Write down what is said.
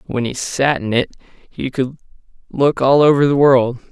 When he sat in it, he could look all over the world.